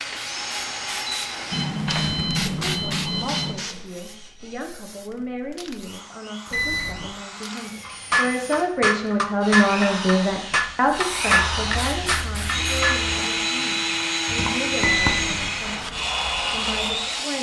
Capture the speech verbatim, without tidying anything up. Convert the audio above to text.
The young couple were married in Munich on October second, nineteen hundred, where a celebration was held in honor of the event. Albert Frank was by this time still in the